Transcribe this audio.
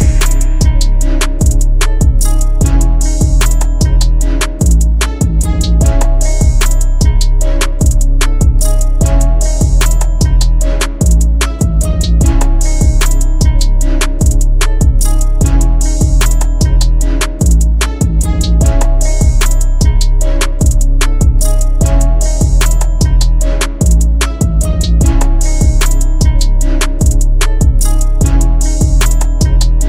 (no speech)